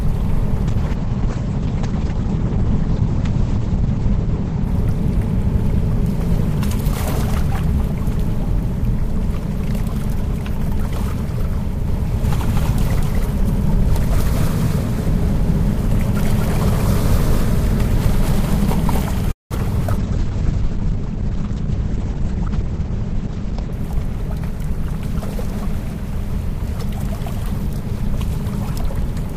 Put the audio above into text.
(no speech)